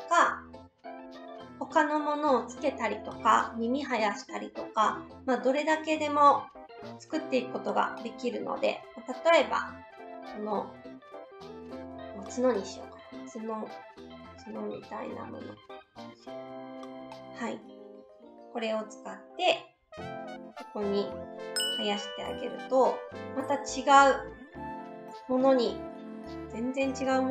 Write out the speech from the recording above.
か他のものをつけたりとか耳生やしたりとか、どれだけでも作っていくことができるので、例えばこの角にしようかな。角みたいなもの、はい、これを使ってここに生やしてあげると、また違うものに、全然違うもの